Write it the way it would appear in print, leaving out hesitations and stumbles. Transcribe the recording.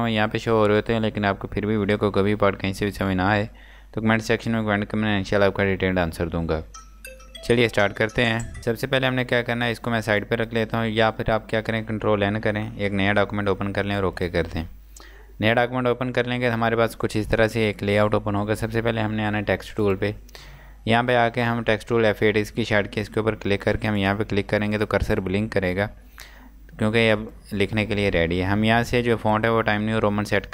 यहाँ पे शो हो रहे होते हैं, लेकिन आपको फिर भी वीडियो को कभी पार्ट कहीं से भी समझ ना आए तो कमेंट सेक्शन में कमेंट करना, इंशाल्लाह आपका डिटेल्ड आंसर दूंगा। चलिए स्टार्ट करते हैं। सबसे पहले हमने क्या करना है, इसको मैं साइड पे रख लेता हूँ, या फिर आप क्या करें Ctrl+N करें, एक नया डॉक्यूमेंट ओपन कर लें और ओके कर दें। नया डॉक्यूमेंट ओपन कर लेंगे तो हमारे पास कुछ इस तरह से एक लेआउट ओपन होगा। सबसे पहले हमने आना है टेक्स्ट टूल पे। यहाँ पे आके हम टेक्स्ट टूल F8 इसकी शार्ट की इसके ऊपर क्लिक करके हम यहाँ पे क्लिक करेंगे तो कर्सर ब्लिंक करेगा, क्योंकि अब लिखने के लिए रेडी है। हम यहाँ से जो फ़ॉन्ट है वो टाइम न्यू रोमन सेट